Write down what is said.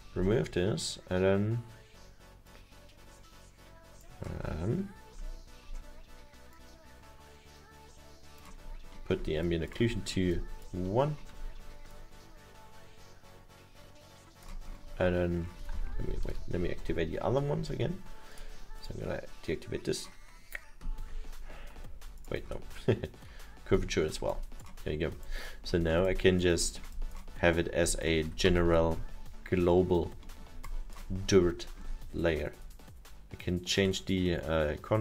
remove this, and then put the ambient occlusion to 1, and then let me activate the other ones again. So I'm gonna deactivate this. Wait, no. Curvature as well. There you go. So now I can just have it as a general global dirt layer. I can change the